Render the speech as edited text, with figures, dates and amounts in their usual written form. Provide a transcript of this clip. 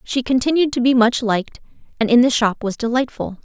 She continued to be much liked, and in the shop was delightful.